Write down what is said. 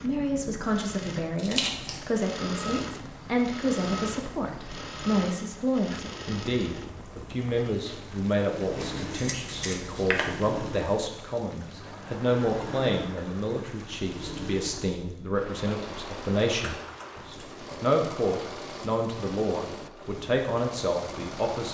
Marius was conscious of the barrier, Cosette's innocence, and Cosette of his support, Marius's loyalty. Indeed, the few members who made up what was contemptuously called the rump of the House of Commons had no more claim than the military chiefs to be esteemed the representatives of the nation. No court, known to the law, would take on itself the office